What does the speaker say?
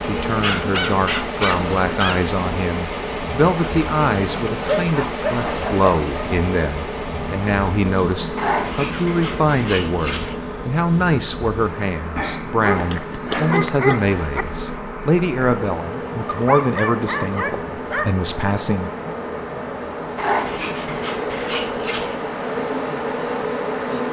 She turned her dark brown-black eyes on him, velvety eyes with a kind of black glow in them, and now he noticed how truly fine they were, and how nice were her hands, brown, almost as a Malay's. Lady Arabella looked more than ever disdainful, and was passing